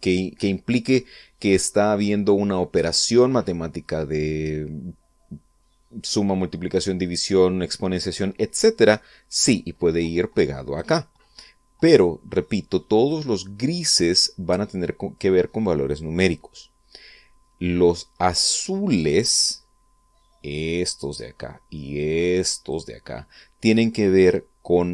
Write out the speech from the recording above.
que implique que está habiendo una operación matemática de suma, multiplicación, división, exponenciación, etc., sí, y puede ir pegado acá. Pero, repito, todos los grises van a tener que ver con valores numéricos. Los azules, estos de acá y estos de acá, tienen que ver con